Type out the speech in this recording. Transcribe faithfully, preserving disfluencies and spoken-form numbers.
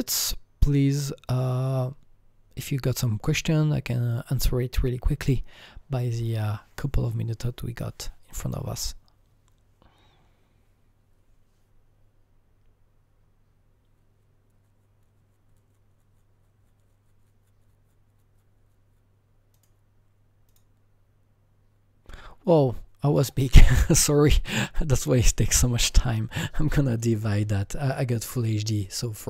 please, uh, if you got some question, I can uh, answer it really quickly by the uh, couple of minutes that we got in front of us. Oh, I was big. Sorry, that's why it takes so much time. I'm gonna divide that. I, I got full H D, so for